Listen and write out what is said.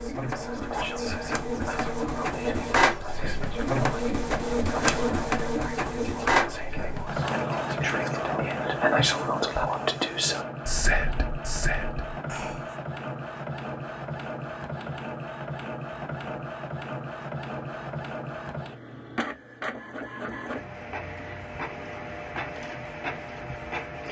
And I shall not allow him to do so. Said.